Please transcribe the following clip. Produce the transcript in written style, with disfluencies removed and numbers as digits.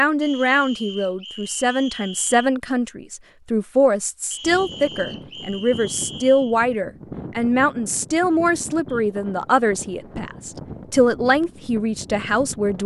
Round and round he rode through 7 times 7 countries, through forests still thicker, and rivers still wider, and mountains still more slippery than the others he had passed, till at length he reached a house where